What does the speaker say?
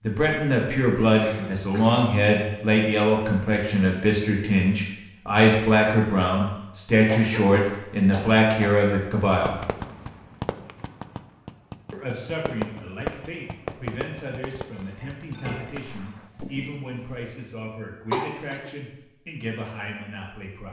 The Breton of pure blood has a long head, light yellow complexion of bistre tinge, eyes black or brown, stature short, and the black hair of the Kabyle. Of suffering a like fate prevents others from attempting competition, even when prices offer a great attraction and give a high monopoly price.